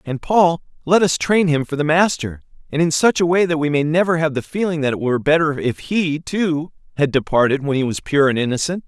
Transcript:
And Paul, let us train him for the master, and in such a way that we may never have the feeling that it were better if he, too, had departed when he was pure and innocent.